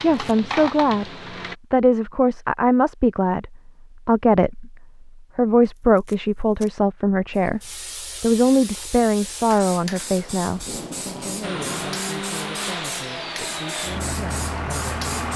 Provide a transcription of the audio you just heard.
Yes, I'm so glad. That is, of course, I must be glad. I'll get it. Her voice broke as she pulled herself from her chair. There was only despairing sorrow on her face now.